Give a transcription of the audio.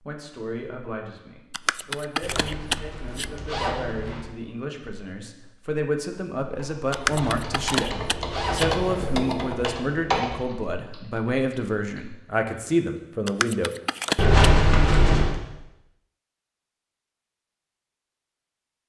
What story obliges me? The one that we need to take note of the priority to the English prisoners, for they would set them up as a butt or mark to shoot at, several of whom were thus murdered in cold blood, by way of diversion. I could see them from the window.